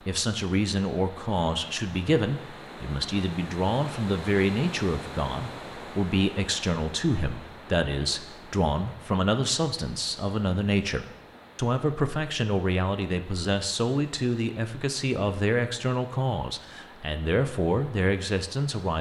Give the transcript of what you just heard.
If such a reason or cause should be given, it must either be drawn from the very nature of God, or be external to him, that is, drawn from another substance of another nature. To whatever perfection or reality they possess solely to the efficacy of their external cause, and therefore their existence arises